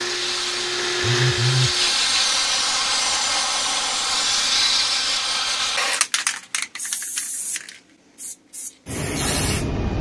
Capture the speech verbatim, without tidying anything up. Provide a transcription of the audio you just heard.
(no speech)